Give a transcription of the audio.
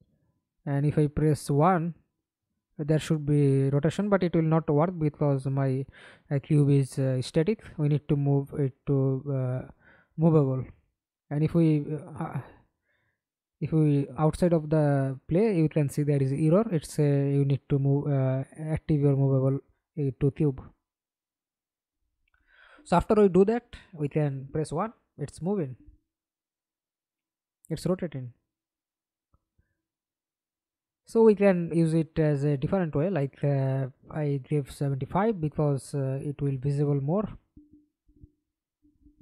and if I press 1, there should be rotation, but it will not work because my cube is static. We need to move it to movable. And if we outside of the play, you can see there is error. It's you need to move active your movable to cube. So after we do that, we can press 1. It's moving, it's rotating. So we can use it as a different way, like I gave 75 because it will visible more.